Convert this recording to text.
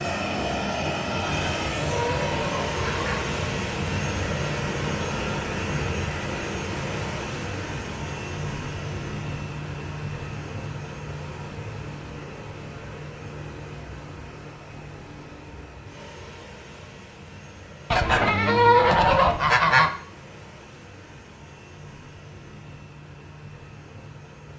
(no speech)